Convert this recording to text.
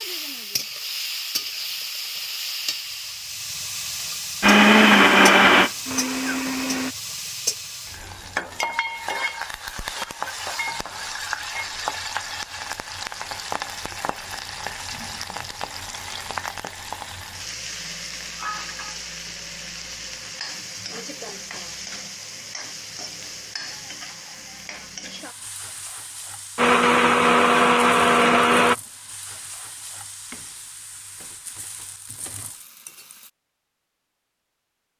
(no speech)